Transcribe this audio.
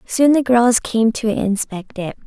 Soon the girls came to inspect it.